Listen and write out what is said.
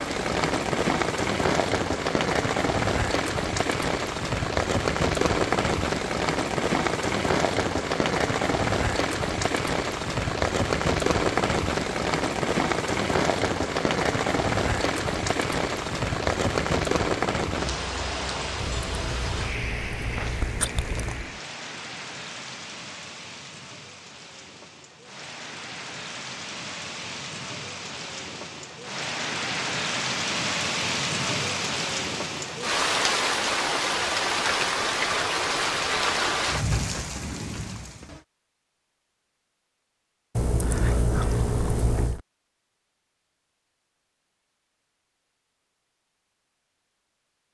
(no speech)